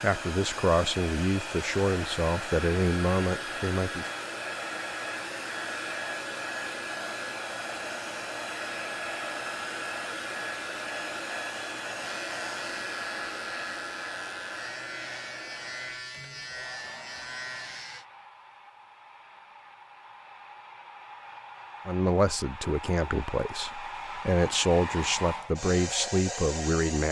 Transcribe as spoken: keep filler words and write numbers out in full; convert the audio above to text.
After this crossing, the youth assure himself that at any moment they might be unmolested to a camping place, and its soldiers slept the brave sleep of wearied men.